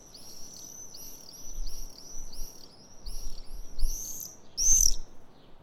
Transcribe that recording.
(no speech)